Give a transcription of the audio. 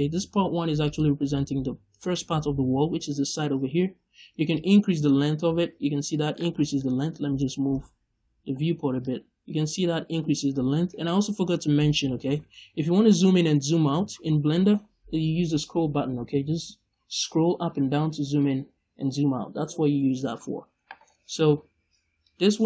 This part 1 is actually representing the first part of the wall, which is the side over here. You can increase the length of it. You can see that increases the length. Let me just move the viewport a bit. You can see that increases the length. And I also forgot to mention, okay, if you want to zoom in and zoom out in Blender, you use the scroll button, okay? Just scroll up and down to zoom in and zoom out. That's what you use that for. So this